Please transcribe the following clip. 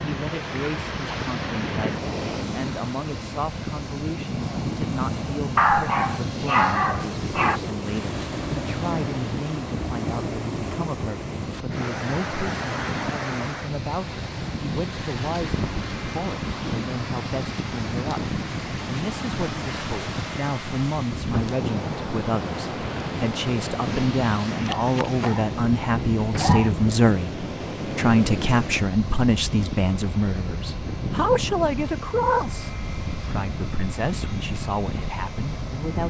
He let it grace his conquering head, and among its soft convolutions he did not feel the prick of the thorn that was to pierce him later. He tried in vain to find out what had become of her, but there was no person who could tell him anything about her. He went to the wise men of the forest to learn how best to bring her up, and this is what he was told. Now for months my regiment, with others, had chased up and down and all over that unhappy old state of Missouri, trying to capture and punish these bands of murderers. "How shall I get across?" cried the princess when she saw what had happened, and without